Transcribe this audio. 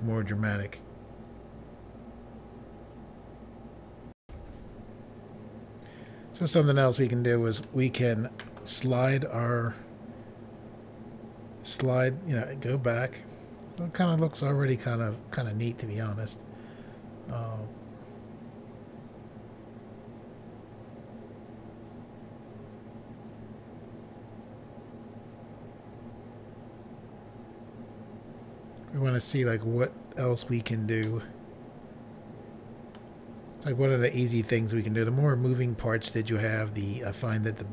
more dramatic. So something else we can do is we can go back. So it kind of looks already kind of neat, to be honest. We want to see like what else we can do. Like what are the easy things we can do? The more moving parts that you have, I find that